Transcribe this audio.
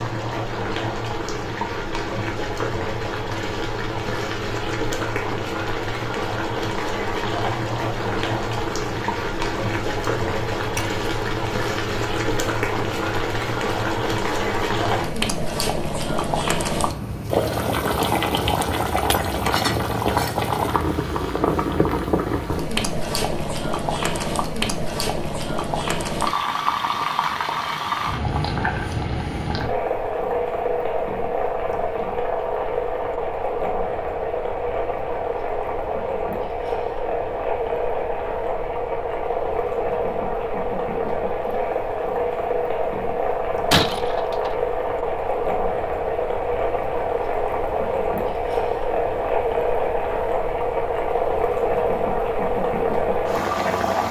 (no speech)